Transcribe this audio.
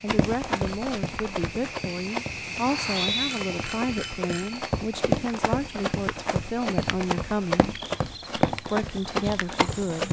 and the rest of the moors would be good for you. Also, I have a little private plan, which depends largely for its fulfillment on your coming, working together for good.